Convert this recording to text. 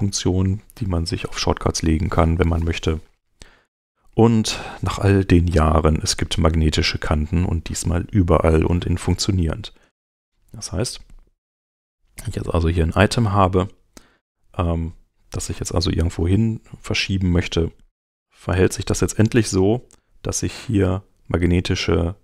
Funktion, die man sich auf Shortcuts legen kann, wenn man möchte. Und nach all den Jahren, es gibt magnetische Kanten und diesmal überall und in funktionierend. Das heißt, wenn ich jetzt also hier ein Item habe, das ich jetzt also irgendwo hin verschieben möchte, verhält sich das jetzt endlich so, dass ich hier magnetische